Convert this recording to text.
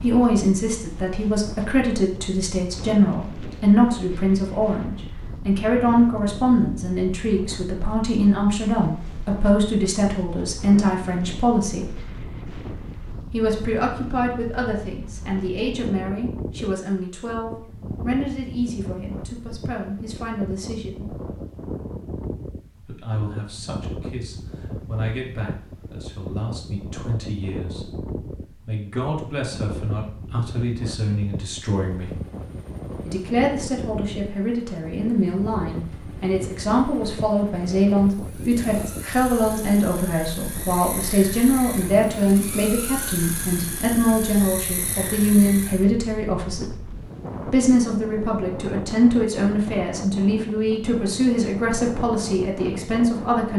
He always insisted that he was accredited to the States General and not to the Prince of Orange, and carried on correspondence and intrigues with the party in Amsterdam, opposed to the stadholder's anti-French policy. He was preoccupied with other things, and the age of Mary, she was only 12, rendered it easy for him to postpone his final decision. But I will have such a kiss when I get back that shall last me 20 years. May God bless her for not utterly disowning and destroying me. He declared the stadholdership hereditary in the male line, and its example was followed by Zeeland, Utrecht, Gelderland and Overijssel, while the States General in their turn made the captain and admiral generalship of the Union hereditary officer. Business of the Republic to attend to its own affairs and to leave Louis to pursue his aggressive policy at the expense of other countries